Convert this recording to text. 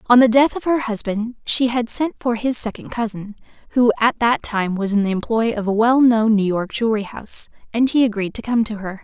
On the death of her husband, she had sent for his second cousin, who at that time was in the employ of a well-known New York jewelry house, and he agreed to come to her.